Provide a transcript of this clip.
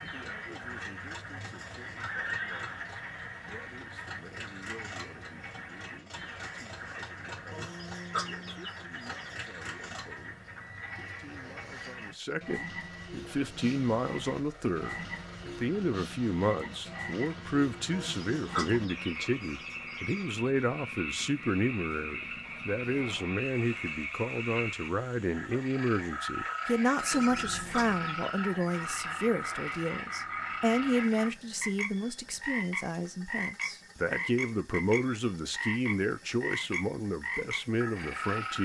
Second, and 15 miles on the third. At the end of a few months, the war proved too severe for him to continue, and he was laid off as supernumerary. That is, a man who could be called on to ride in any emergency. He had not so much as frowned while undergoing the severest ordeals, and he had managed to deceive the most experienced eyes and parents. That gave the promoters of the scheme their choice among the best men of the frontier.